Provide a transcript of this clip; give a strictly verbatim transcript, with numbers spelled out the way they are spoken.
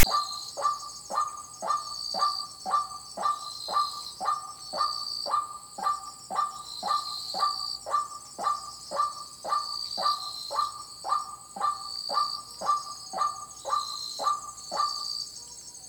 (no speech)